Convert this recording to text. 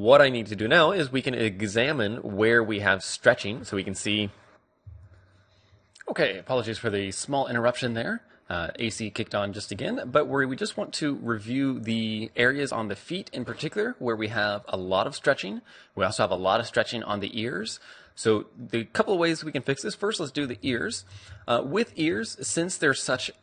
What I need to do now is we can examine where we have stretching so we can see. Okay, apologies for the small interruption there. AC kicked on just again, but we just want to review the areas on the feet in particular where we have a lot of stretching. We also have a lot of stretching on the ears. So the couple of ways we can fix this. First, let's do the ears. With ears, since they're such